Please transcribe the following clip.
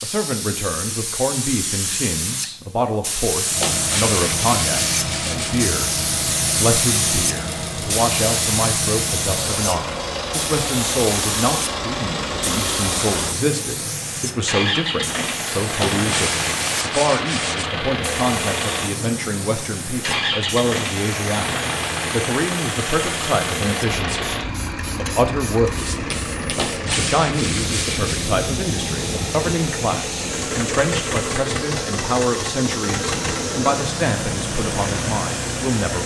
A servant returned with corned beef in tins, a bottle of port, another of cognac, and beer. Blessed beer, to wash out from my throat the dust of an army. This western soul did not believe that the eastern soul existed. It was so different, so totally different. The Far East is the point of contact of the adventuring western people, as well as of the Asiatic. The Korean is the perfect type of inefficiency, of utter worthlessness. The Chinese is the perfect type of industry, governing class, entrenched by precedent and power of centuries, and by the stamp that is put upon his mind, will never